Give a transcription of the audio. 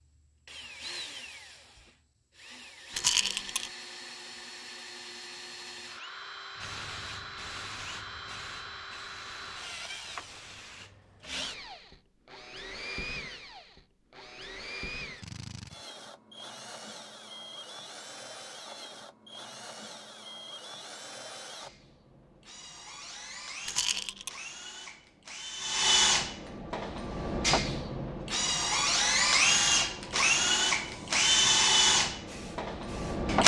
(no speech)